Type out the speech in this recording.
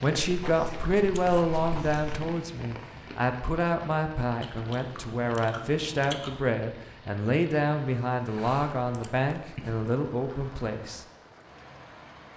When she'd got pretty well along down towards me, I put out my pipe and went to where I fished out the bread, and lay down behind a log on the bank in a little open place.